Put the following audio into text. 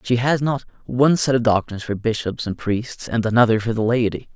She has not one set of doctrines for bishops and priests and another for the laity.